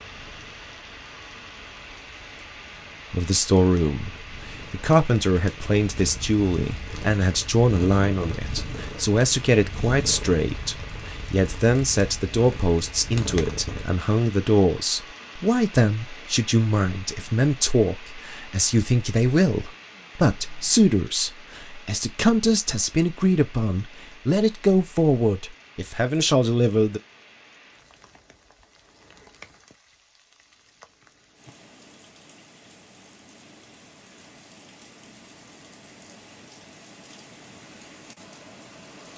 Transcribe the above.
of the storeroom. The carpenter had planed this duly and had drawn a line on it, so as to get it quite straight. He had then set the doorposts into it and hung the doors. "Why then should you mind if men talk as you think they will? But, suitors, as the contest has been agreed upon, let it go forward. If heaven shall deliver the